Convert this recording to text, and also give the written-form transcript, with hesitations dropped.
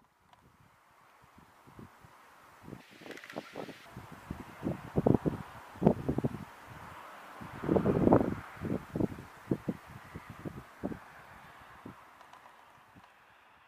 (no speech)